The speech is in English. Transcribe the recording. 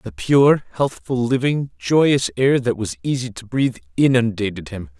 The pure, healthful living, joyous air that was easy to breathe inundated him.